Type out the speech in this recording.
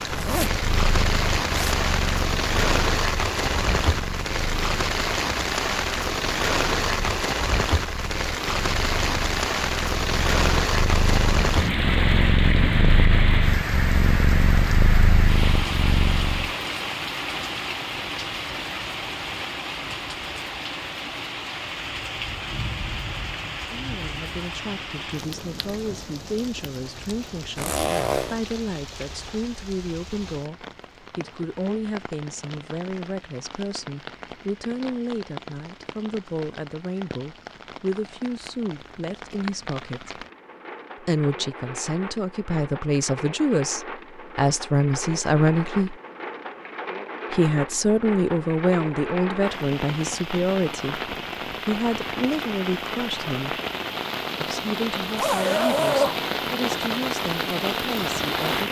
Attracted to this notoriously dangerous drinking shop by the light that streamed through the open door, it could only have been some very reckless person returning late at night from the ball at the Rainbow with a few sous left in his pocket. "And would she consent to occupy the place of the Jewess?" asked Ramesses ironically. He had certainly overwhelmed the old veteran by his superiority. He had literally crushed him. Even to hostile leaders, it is to use them for their policy or